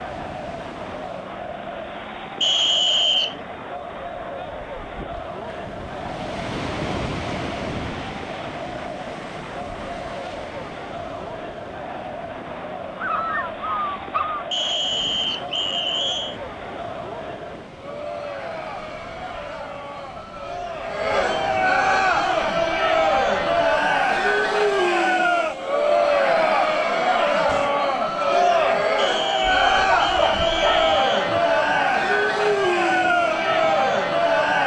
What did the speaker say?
(no speech)